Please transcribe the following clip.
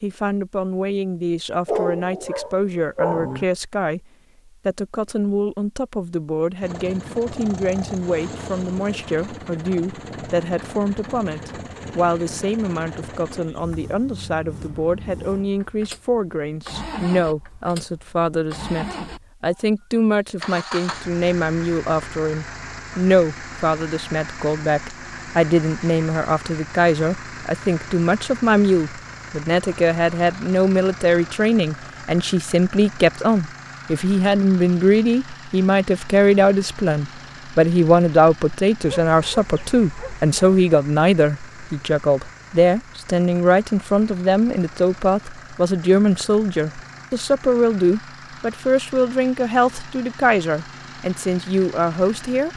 He found upon weighing these after a night's exposure under a clear sky that the cotton wool on top of the board had gained 14 grains in weight from the moisture or dew that had formed upon it, while the same amount of cotton on the underside of the board had only increased 4 grains. "No," answered Father de Smet. "I think too much of my king to name my mule after him." "No," Father de Smet called back. "I didn't name her after the Kaiser. I think too much of my mule." But Netteke had had no military training, and she simply kept on. If he hadn't been greedy, he might have carried out his plan. But he wanted our potatoes and our supper too, and so he got neither. He chuckled. There, standing right in front of them in the towpath, was a German soldier. "The supper will do, but first we'll drink a health to the Kaiser. And since you are host here,